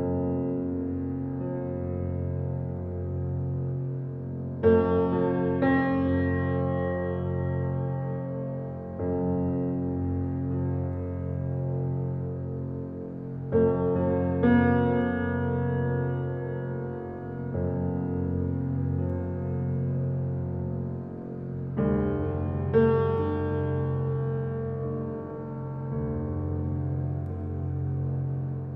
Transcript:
(no speech)